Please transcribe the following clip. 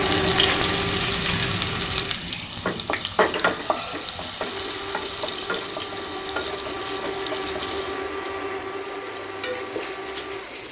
(no speech)